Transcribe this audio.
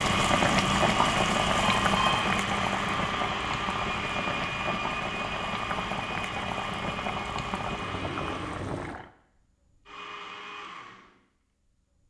(no speech)